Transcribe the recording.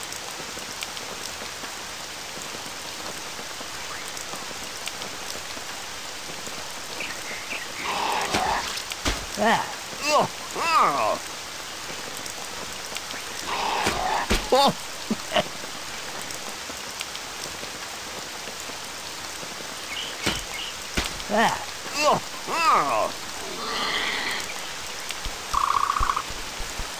(no speech)